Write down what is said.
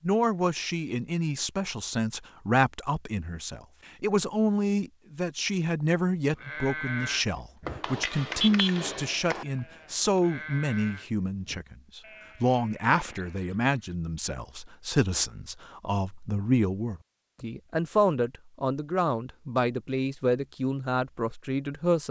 nor was she in any special sense wrapped up in herself. It was only that she had never yet broken the shell, which continues to shut in so many human chickens, long after they imagine themselves citizens of the real world. And founded on the ground by the place where the queen had prostrated herself.